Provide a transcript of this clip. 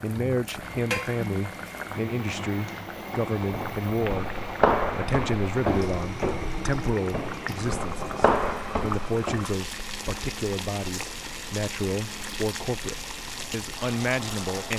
In marriage and the family, in industry, government, and war, attention is riveted on temporal existences, when the fortunes of particular bodies, natural or corporate, is unimaginable.